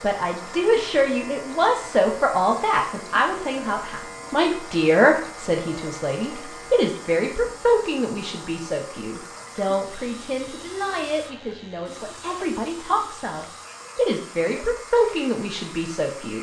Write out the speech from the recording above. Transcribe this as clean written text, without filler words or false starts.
But I do assure you it was so for all that, and I will tell you how it happened. My dear, said he to his lady, it is very provoking that we should be so few. Don't pretend to deny it, because you know it's what everybody talks of. It is very provoking that we should be so few.